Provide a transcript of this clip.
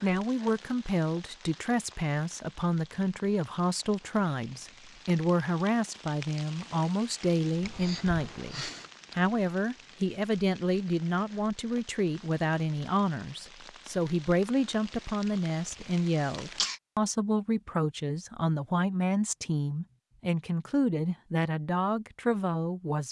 Now we were compelled to trespass upon the country of hostile tribes, and were harassed by them almost daily and nightly. However, he evidently did not want to retreat without any honors, so he bravely jumped upon the nest and yelled possible reproaches on the white man's team, and concluded that a dog travaux was